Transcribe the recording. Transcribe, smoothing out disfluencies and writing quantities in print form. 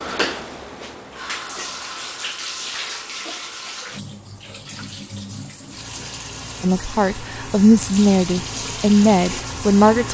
In the heart of Mrs. Meredith and Ned when Margaret